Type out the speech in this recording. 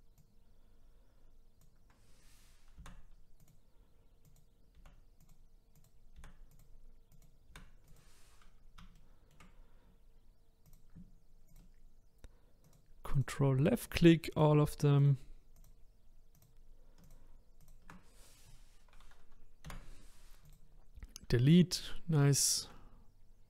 Control left click all of them. Delete, nice.